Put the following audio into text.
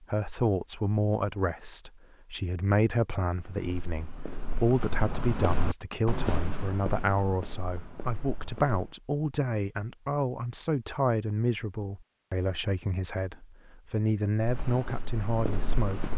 Her thoughts were more at rest. She had made her plan for the evening. All that had to be done was to kill time for another hour or so. "I've walked about all day, and oh, I'm so tired and miserable," said the sailor, shaking his head, for neither Neb nor Captain Harding smoked.